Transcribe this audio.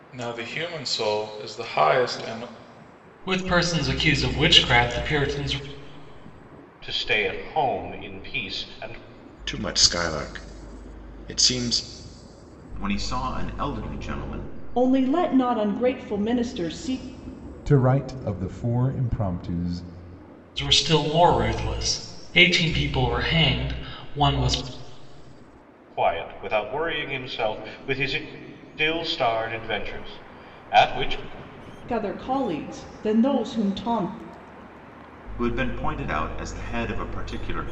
Now the human soul is the highest and... With persons accused of witchcraft, the Puritans... To stay at home in peace and... Too much Skylark. It seems... When he saw an elderly gentleman... Only let not ungrateful ministers seek... To write of the 4 impromptus... Were still more ruthless. 18 people were hanged, 1 was... Quiet, without worrying himself with his ill-starred adventures, at which... Other colleagues than those whom Tom... Who had been pointed out as the head of a particular